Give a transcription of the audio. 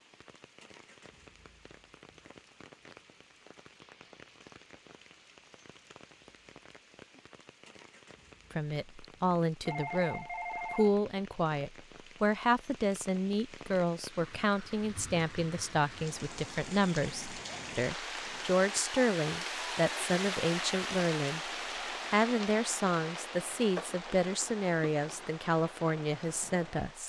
From it all into the room, cool and quiet, where half a dozen neat girls were counting and stamping the stockings with different numbers. George Sterling, that son of ancient Merlin, have in their songs the seeds of better scenarios than California has sent us.